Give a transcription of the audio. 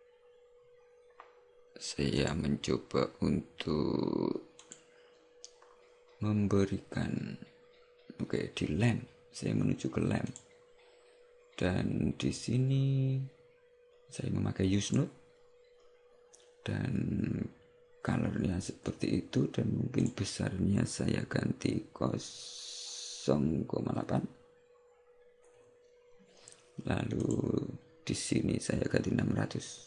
saya mencoba untuk memberikan di lem. Saya menuju ke lem, dan di sini saya memakai use note dan colornya seperti itu, dan mungkin besarnya saya ganti 0,8, lalu di sini saya ganti 600.